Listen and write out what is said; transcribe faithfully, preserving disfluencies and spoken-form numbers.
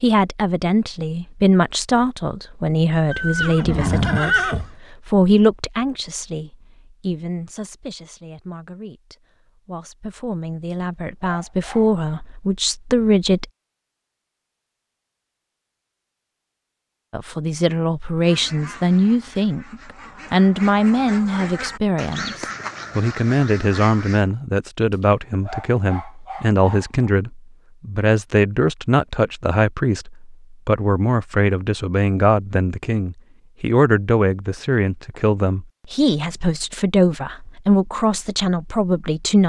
He had evidently been much startled when he heard who his lady visitor was, for he looked anxiously, even suspiciously at Marguerite, whilst performing the elaborate bows before her, which the rigid for these little operations than you think, and my men have experience. Well, he commanded his armed men that stood about him to kill him, and all his kindred. But as they durst not touch the high priest, but were more afraid of disobeying God than the king, he ordered Doeg the Syrian to kill them. He has posted for Dover, and will cross the channel probably tonight.